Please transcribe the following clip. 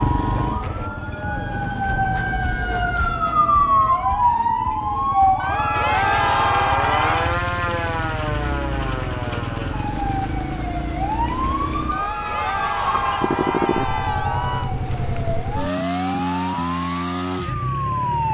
(no speech)